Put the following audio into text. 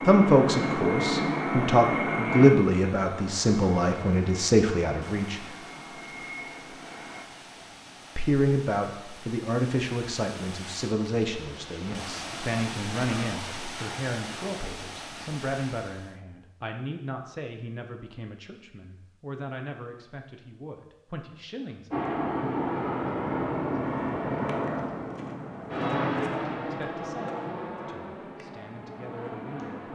Some folks, of course, who talk glibly about the simple life when it is safely out of reach, peering about for the artificial excitements of civilization which they miss. Bennington running in, her hair in curl papers, some bread and butter in her hand. I need not say he never became a churchman, or that I never expected he would. 20 shillings. Expect to say.